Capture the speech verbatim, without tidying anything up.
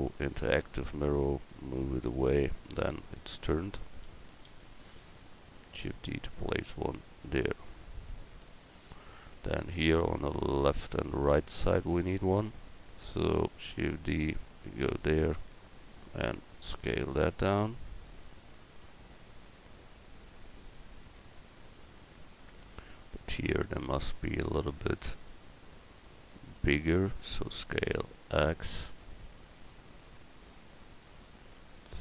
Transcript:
into active mirror, move it away, then it's turned. Shift D to place one there. Then here on the left and right side we need one, so Shift D, go there and scale that down. But here there must be a little bit bigger, so scale X.